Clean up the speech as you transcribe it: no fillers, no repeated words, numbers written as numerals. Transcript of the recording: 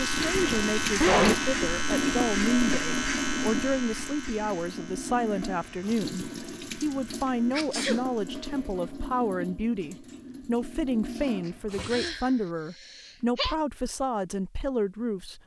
The stranger makes his way thither at dull noonday, or during the sleepy hours of the silent afternoon, he would find no acknowledged temple of power and beauty, no fitting fane for the great thunderer, no proud facades and pillared roofs